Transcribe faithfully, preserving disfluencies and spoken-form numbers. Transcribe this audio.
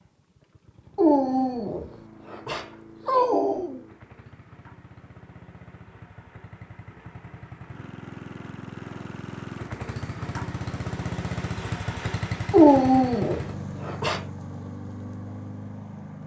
(no speech)